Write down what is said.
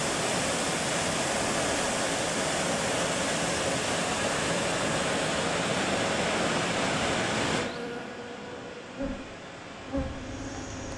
(no speech)